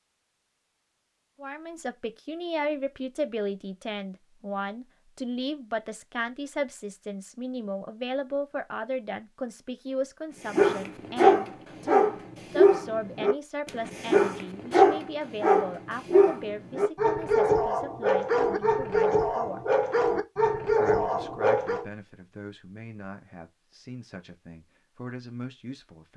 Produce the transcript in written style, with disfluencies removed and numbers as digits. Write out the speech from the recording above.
Requirements of pecuniary reputability tend 1. To leave but a scanty subsistence minimum available for other than conspicuous consumption, and 2. To absorb any surplus energy which may be available after the bare physical necessities of life have been provided for. Further, describe the benefit of those who may not have seen such a thing, for it is a most useful effect.